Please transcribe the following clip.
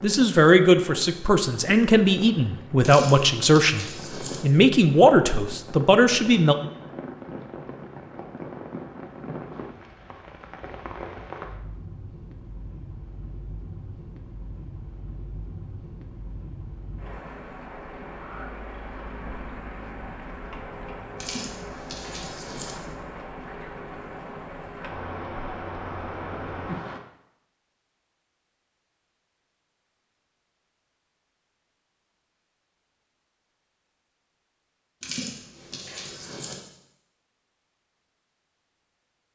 This is very good for sick persons and can be eaten without much exertion. In making water toast, the butter should be melted.